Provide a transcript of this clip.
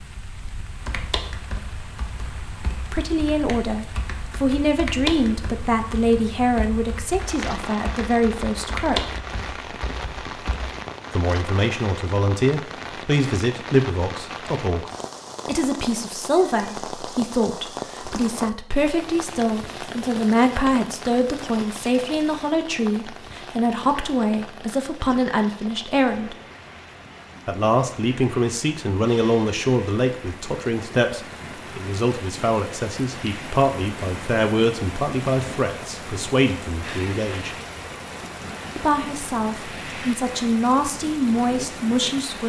prettily in order, for he never dreamed but that the Lady Heron would accept his offer at the very first croak. For more information or to volunteer, please visit LibriVox.org. It is a piece of silver, he thought, but he sat perfectly still until the magpie had stowed the coin safely in the hollow tree and had hopped away as if upon an unfinished errand. At last, leaping from his seat and running along the shore of the lake with tottering steps, the result of his foul excesses, he partly by fair words and partly by threats persuaded them to engage. By herself, in such a nasty, moist, mushy swim,